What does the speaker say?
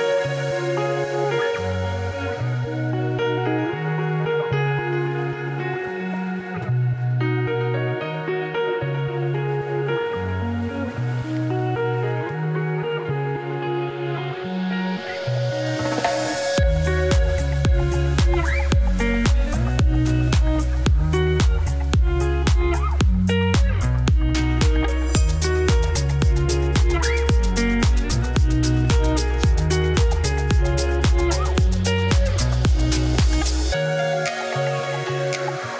(no speech)